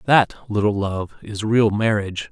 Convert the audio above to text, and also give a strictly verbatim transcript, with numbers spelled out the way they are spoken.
That, little love, is real marriage.